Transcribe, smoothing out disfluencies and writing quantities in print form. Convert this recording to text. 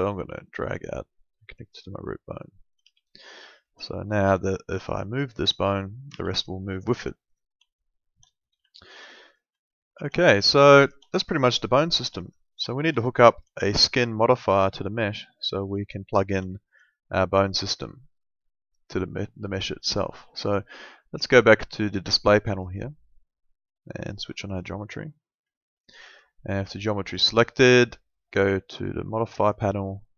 I'm going to drag out and connect to my root bone. So now that if I move this bone, the rest will move with it. Okay, so that's pretty much the bone system. So we need to hook up a skin modifier to the mesh so we can plug in our bone system to the mesh itself. So let's go back to the display panel here and switch on our geometry. And if the geometry is selected, go to the modify panel